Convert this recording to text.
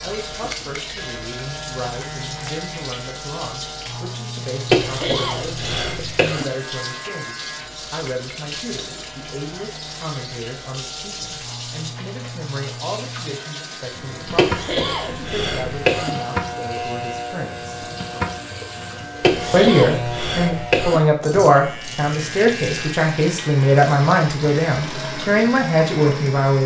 How first to read and write and begin to learn the Quran, which is the basic concept of religion, and better to understand it. I read with my tutors, the ablest commentators on the teaching, and committed to memory all the traditions respecting the prophecy, which gathered from Mount Day or his friends. Right here, and pulling up the door, found a staircase, which I hastily made up my mind to go down, carrying my hatchet with me while